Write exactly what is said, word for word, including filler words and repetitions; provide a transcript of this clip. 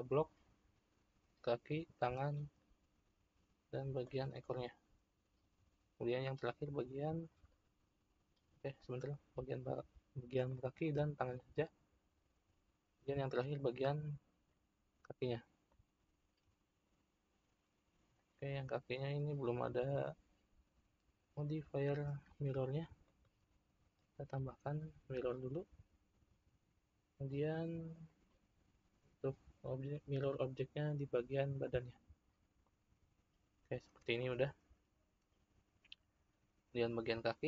blok, kaki, tangan, dan bagian ekornya. Kemudian yang terakhir bagian eh sebentar bagian bagian kaki dan tangan saja. Kemudian yang terakhir bagian kakinya. Oke, yang kakinya ini belum ada modifier mirrornya. Kita tambahkan mirror dulu. Kemudian untuk objek mirror objeknya di bagian badannya. Oke, seperti ini udah. Kemudian bagian kaki